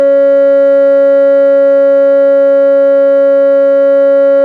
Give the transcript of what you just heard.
(no speech)